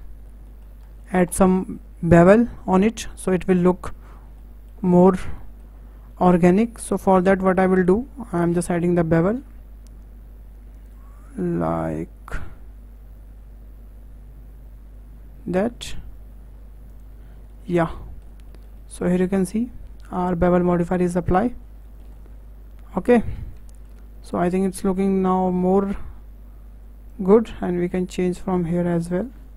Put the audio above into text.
add some bevel on it so it will look more organic. So for that what I will do, I am just adding the bevel like that. Yeah, so here you can see our bevel modifier is applied. Okay, so I think it's looking now more good, and we can change from here as well.